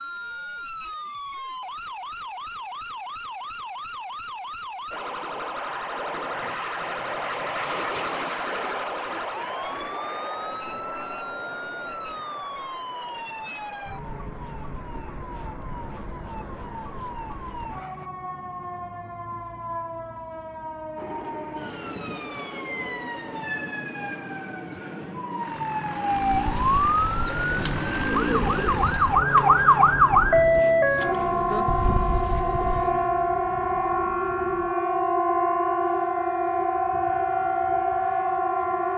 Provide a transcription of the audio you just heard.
(no speech)